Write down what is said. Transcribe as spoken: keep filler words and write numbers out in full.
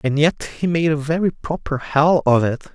And yet he made a very proper hell of it.